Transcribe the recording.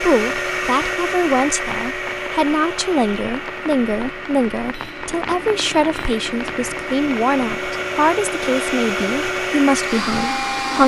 who, that ever went there, had not to linger, till every shred of patience was clean worn out. Hard as the case may be, you must be hung